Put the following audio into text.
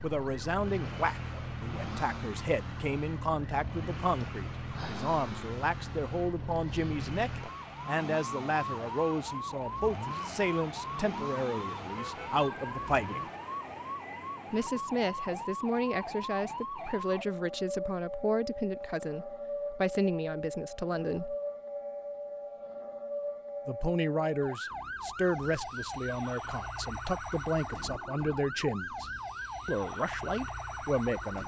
With a resounding whack, the attacker's head came in contact with the concrete. His arms relaxed their hold upon Jimmy's neck, and as the latter arose, he saw both assailants temporarily, at least, out of the fighting. Mrs. Smith has this morning exercised the privilege of riches upon a poor dependent cousin by sending me on business to London. The Pony Riders stirred restlessly on their cots and tucked the blankets up under their chins. A rushlight? We're making a